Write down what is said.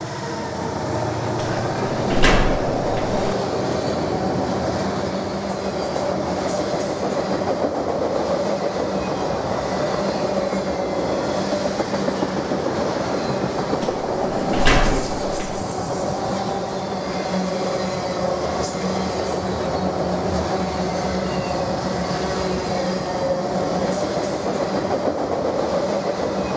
(no speech)